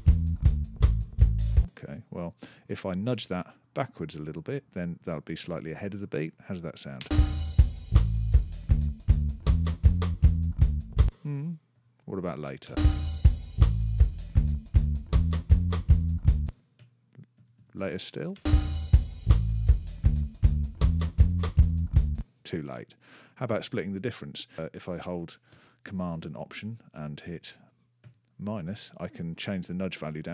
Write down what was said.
Okay, well, if I nudge that backwards a little bit, then that'll be slightly ahead of the beat. How does that sound? What about later? Later still? Too late. How about splitting the difference? If I hold Command and Option and hit minus, I can change the nudge value down